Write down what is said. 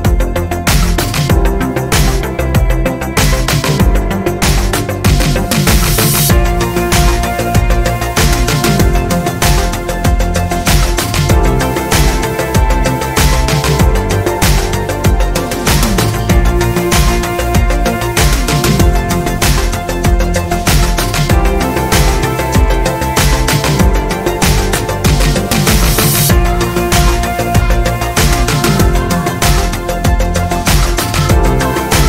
(no speech)